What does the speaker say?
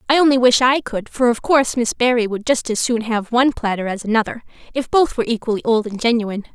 I only wish I could, for of course Miss Barry would just as soon have one platter as another, if both were equally old and genuine.